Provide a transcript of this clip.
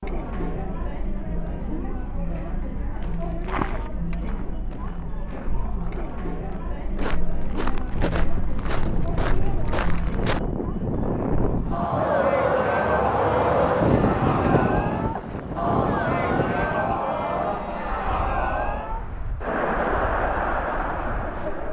(no speech)